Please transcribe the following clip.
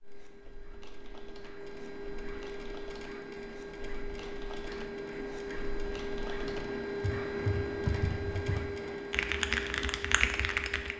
(no speech)